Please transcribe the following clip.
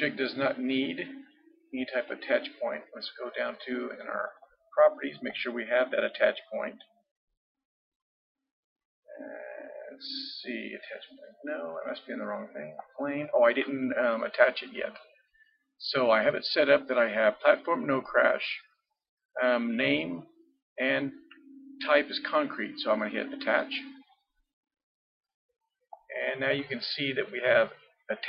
Object does not need any type of attach point. Let's go down to in our properties, make sure we have that attach point. Let's see, attach point. No, I must be in the wrong thing. Plane. Oh, I didn't attach it yet. So I have it set up that I have platform no crash, name, and type is concrete. So I'm going to hit attach. And now you can see that we have attached